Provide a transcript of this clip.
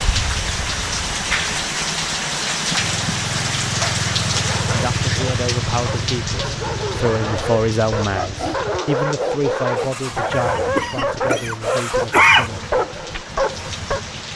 After he had overpowered the people, throwing before his own mouth, even the threefold body of the giant swam together in the region of the summit.